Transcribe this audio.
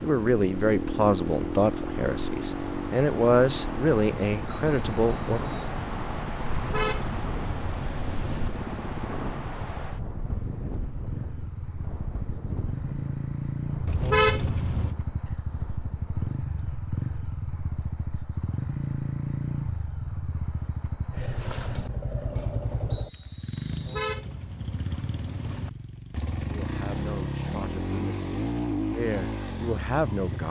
were really very plausible and thoughtful heresies, and it was really a creditable one. Have no God.